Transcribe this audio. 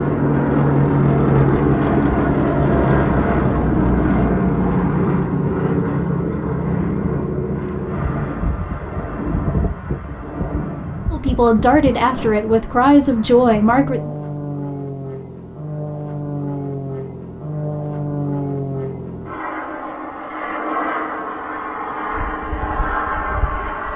People darted after it with cries of joy. Margaret